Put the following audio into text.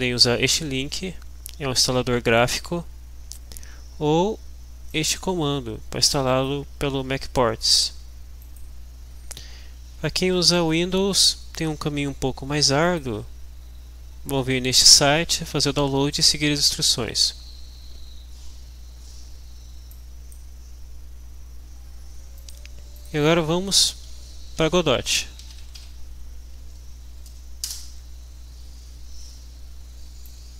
Podem usar este link, é um instalador gráfico, ou este comando para instalá-lo pelo MacPorts. Para quem usa Windows, tem um caminho um pouco mais árduo. Vou vir neste site, fazer o download e seguir as instruções. E agora vamos para Godot.